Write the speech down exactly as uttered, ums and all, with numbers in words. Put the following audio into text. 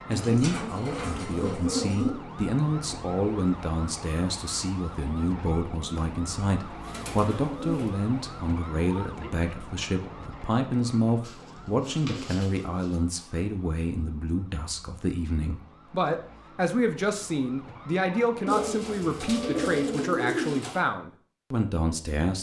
As they moved out into the open sea, the Emeralds all went downstairs to see what their new boat was like inside, while the Doctor leaned on the rail at the back of the ship, a pipe in his mouth, watching the Canary Islands fade away in the blue dusk of the evening. But, as we have just seen, the ideal cannot simply repeat the traits which are actually found. Went downstairs